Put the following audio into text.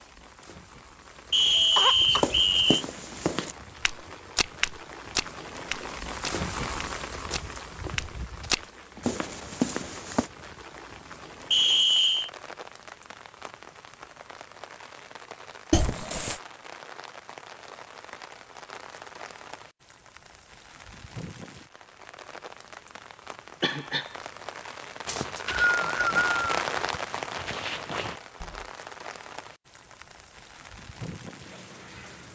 (no speech)